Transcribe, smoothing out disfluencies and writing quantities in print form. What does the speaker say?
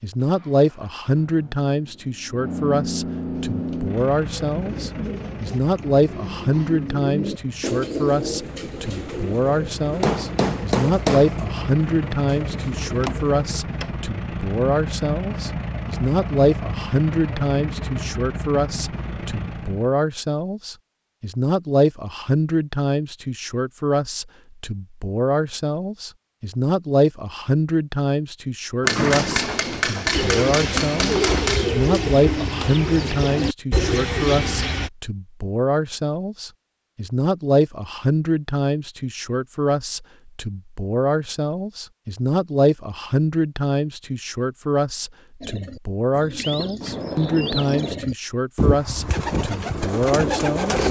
Is not life 100 times too short for us to bore ourselves? Is not life 100 times too short for us to bore ourselves? Is not life 100 times too short for us to bore ourselves? Is not life 100 times too short for us to bore ourselves? Is not life 100 times too short for us to bore ourselves? Is not life 100 times too short for us to bore ourselves? Is not life 100 times too short for us to bore ourselves? Is not life 100 times too short for us to bore ourselves? Is not life 100 times too short for us to bore ourselves? 100 times too short for us to bore ourselves?